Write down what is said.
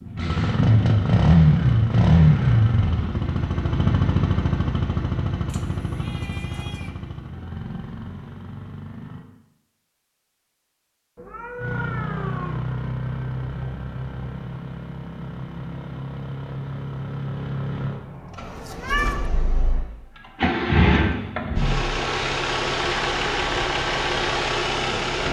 (no speech)